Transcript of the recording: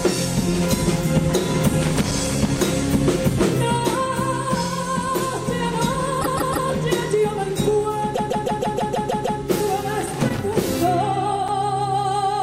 (no speech)